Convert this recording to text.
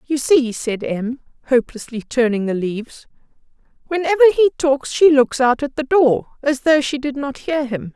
"You see," said Em, hopelessly turning the leaves, "whenever he talks she looks out at the door, as though she did not hear him."